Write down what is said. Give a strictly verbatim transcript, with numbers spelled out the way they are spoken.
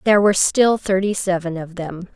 There were still thirty-seven of them.